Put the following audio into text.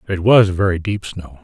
It was very deep snow.